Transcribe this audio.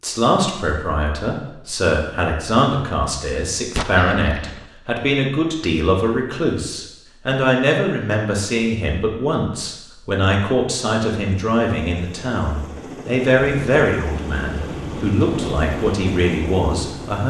Its last proprietor, Sir Alexander Carstairs, 6th Baronet, had been a good deal of a recluse, and I never remember seeing him but once, when I caught sight of him driving in the town, a very, very old man, who looked like what he really was, a